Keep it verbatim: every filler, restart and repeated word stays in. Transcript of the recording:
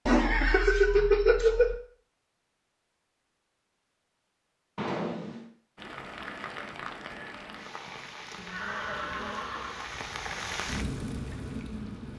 (no speech)